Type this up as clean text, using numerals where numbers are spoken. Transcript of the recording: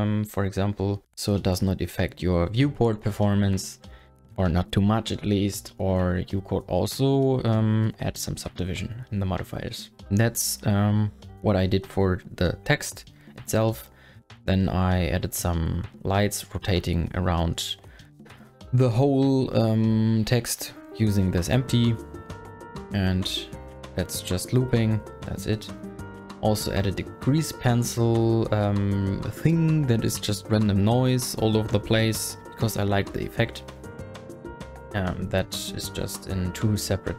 for example, so it does not affect your viewport performance, or not too much at least. Or you could also add some subdivision in the modifiers. That's what I did for the text itself. Then I added some lights rotating around the whole text using this empty, and that's just looping. That's it. Also added a grease pencil thing that is just random noise all over the place because I like the effect. That is just in 2 separate